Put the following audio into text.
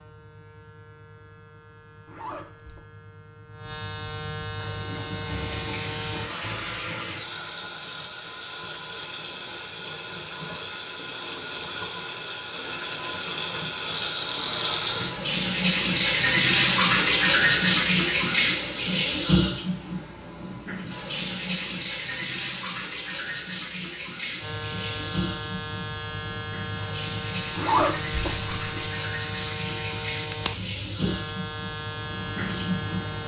(no speech)